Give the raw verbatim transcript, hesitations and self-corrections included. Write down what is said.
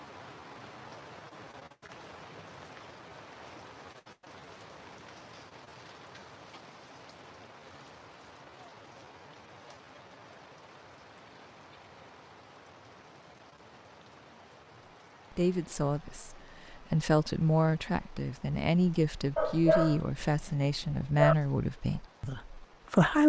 David saw this, and felt it more attractive than any gift of beauty or fascination of manner would have been. For how